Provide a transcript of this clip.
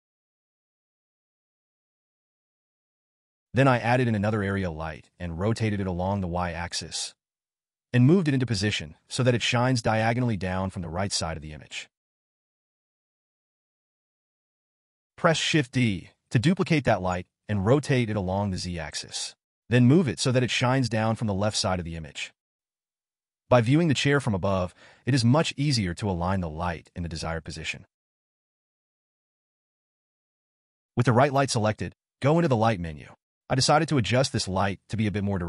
Then I added in another area light and rotated it along the y-axis and moved it into position so that it shines diagonally down from the right side of the image. Press Shift-D to duplicate that light and rotate it along the z-axis. Then move it so that it shines down from the left side of the image. By viewing the chair from above, it is much easier to align the light in the desired position. With the right light selected, go into the light menu. I decided to adjust this light to be a bit more direct.